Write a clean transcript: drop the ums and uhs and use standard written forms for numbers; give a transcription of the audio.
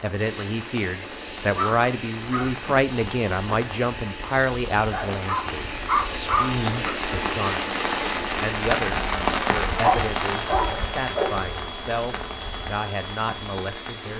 Evidently he feared that were I to be really frightened again, I might jump entirely out of the landscape, scream with triumph. And the others were evidently satisfying themselves that I had not molested their